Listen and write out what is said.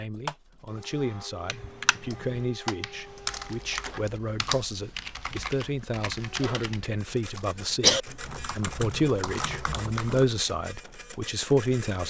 namely, on the Chilean side, the Pucallnes Ridge, which, where the road crosses it, is 13,210 feet above the sea, and the Portillo Ridge on the Mendoza side, which is 14,000